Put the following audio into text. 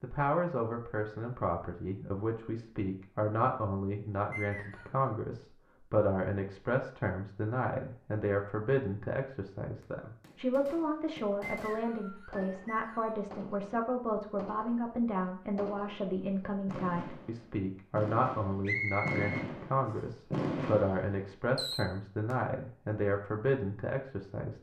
The powers over person and property of which we speak are not only not granted to Congress, but are in express terms denied, and they are forbidden to exercise them. She looked along the shore at the landing place not far distant where several boats were bobbing up and down in the wash of the incoming tide. We speak are not only not granted to Congress, but are in express terms denied, and they are forbidden to exercise